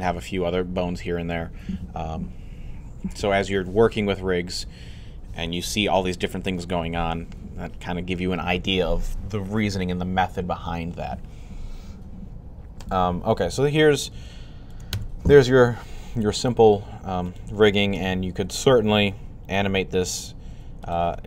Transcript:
have a few other bones here and there. So as you're working with rigs and you see all these different things going on, that kind of give you an idea of the reasoning and the method behind that. Okay, so there's your simple rigging, and you could certainly animate this